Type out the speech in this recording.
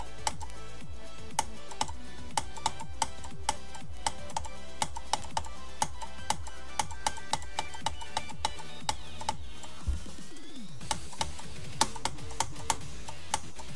(no speech)